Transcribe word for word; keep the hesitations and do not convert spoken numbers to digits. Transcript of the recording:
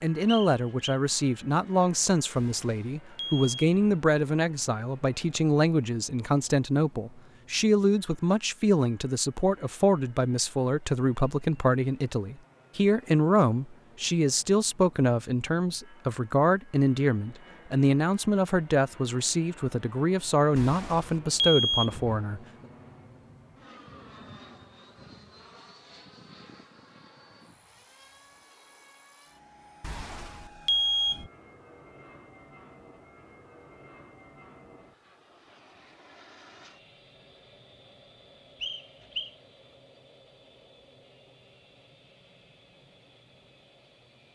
And in a letter which I received not long since from this lady, who was gaining the bread of an exile by teaching languages in Constantinople, she alludes with much feeling to the support afforded by Miss Fuller to the Republican Party in Italy. Here, in Rome, she is still spoken of in terms of regard and endearment, and the announcement of her death was received with a degree of sorrow not often bestowed upon a foreigner.